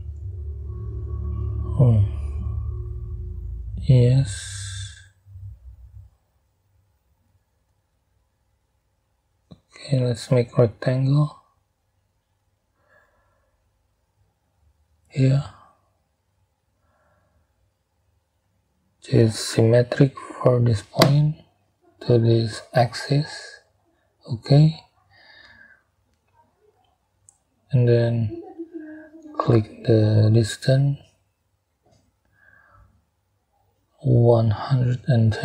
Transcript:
Oh, yes. Okay, let's make rectangle here. It is symmetric for this point to this axis. Okay, and then click the distance 110.